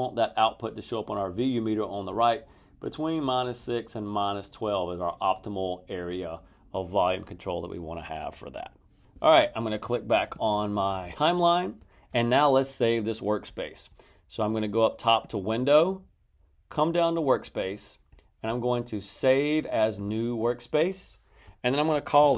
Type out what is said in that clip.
want that output to show up on our VU meter on the right. Between -6 and -12 is our optimal area of volume control that we want to have for that. All right, I'm going to click back on my timeline, and now let's save this workspace. So I'm going to go up top to Window, come down to Workspace, and I'm going to Save as New Workspace, and then I'm going to call